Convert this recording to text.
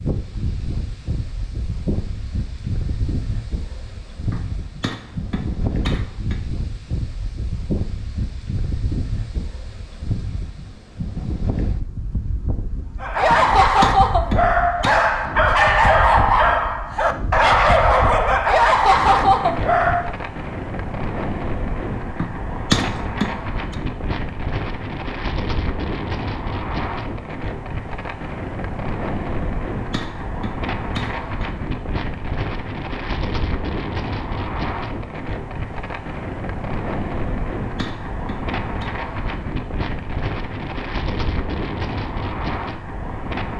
(no speech)